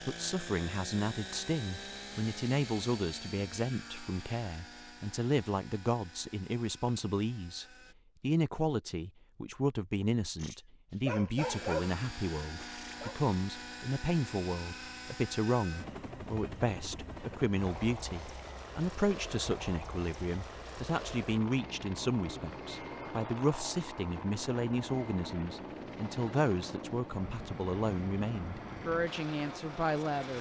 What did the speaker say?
But suffering has an added sting when it enables others to be exempt from care and to live like the gods in irresponsible ease. The inequality, which would have been innocent and even beautiful in a happy world, becomes, in a painful world, a bitter wrong, or at best, a criminal beauty. An approach to such an equilibrium has actually been reached in some respects by the rough sifting of miscellaneous organisms until those that were compatible alone remained. Encouraging answer by letter.